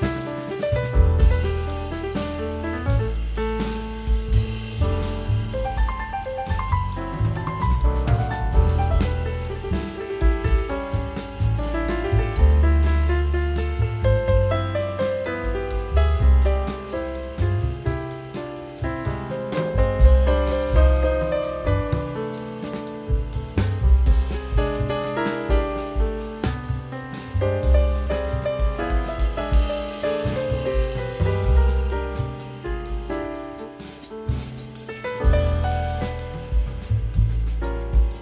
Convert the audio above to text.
(no speech)